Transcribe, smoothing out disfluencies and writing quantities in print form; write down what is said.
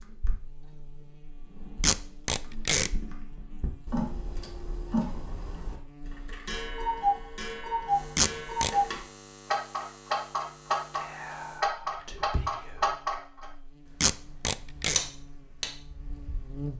Dare to be you.